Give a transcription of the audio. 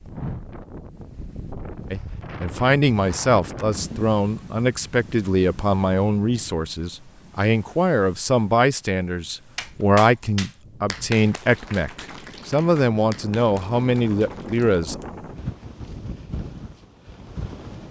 and finding myself thus thrown unexpectedly upon my own resources, I inquire of some bystanders where I can obtain ekmek. Some of them want to know how many liras